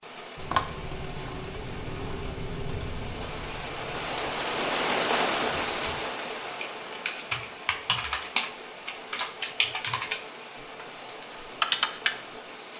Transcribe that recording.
(no speech)